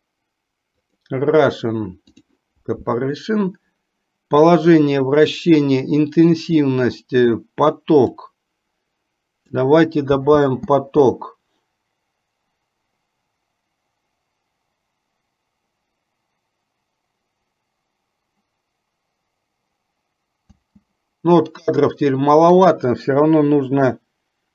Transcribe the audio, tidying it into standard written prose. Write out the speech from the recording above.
Russian Corporation. Положение вращения, интенсивность, поток. Давайте добавим поток. Ну вот кадров теперь маловато, все равно нужно